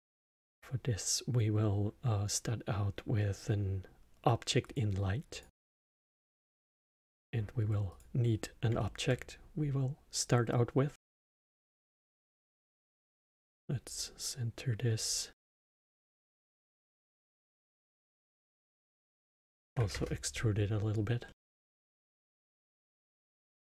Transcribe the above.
For this, we will start out with an object in light. And we will need an object we will start out with. Let's center this. Also extrude it a little bit.